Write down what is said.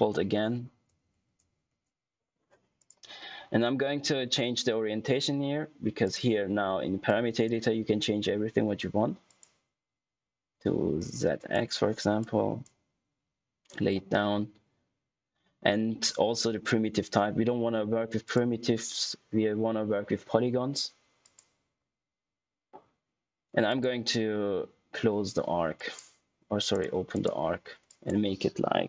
fold again. And I'm going to change the orientation here, because here now in parameter data you can change everything what you want to ZX, for example, lay it down. And also the primitive type. We don't want to work with primitives, we want to work with polygons. And I'm going to close the arc, or sorry, open the arc and make it like